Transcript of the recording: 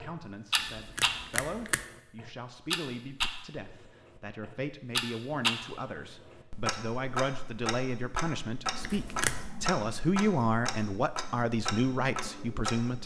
countenance said, "Fellow, you shall speedily be put to death, that your fate may be a warning to others. But though I grudge the delay of your punishment, speak. Tell us who you are, and what are these new rights you presume